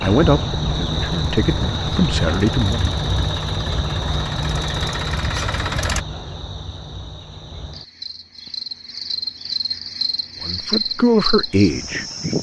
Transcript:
I went up with a return ticket from Saturday to Monday. One for a girl of her age.